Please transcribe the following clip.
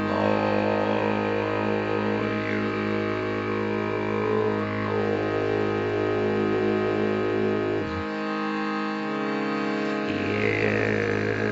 (no speech)